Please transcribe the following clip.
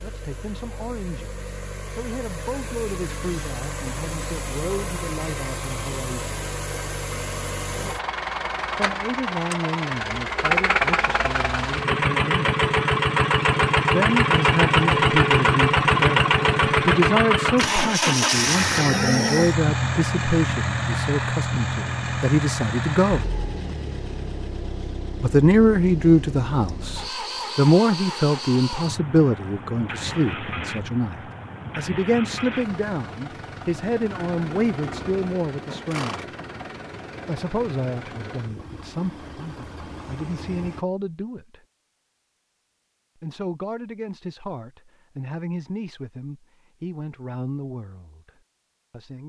Let's take them some oranges. So we had a boatload of his fruit out and hadn't set rows of the lighthouse on the horizon. Some 8 or 9 young men were crowded anxiously around the window. Then, as happened to people of youth today, he desired so passionately once more to enjoy that dissipation he was so accustomed to that he decided to go. But the nearer he drew to the house, the more he felt the impossibility of going to sleep on such a night. As he began slipping down, his head and arm wavered still more with the strain. I suppose I ought to have done something. I didn't see any call to do it. And so, guarded against his heart, and having his niece with him, he went round the world,